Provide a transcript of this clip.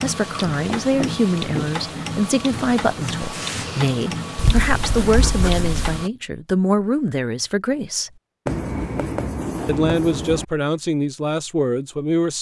As for crimes, they are human errors, and signify but little. Nay, perhaps the worse a man is by nature, the more room there is for grace. Ned Land was just pronouncing these last words when we were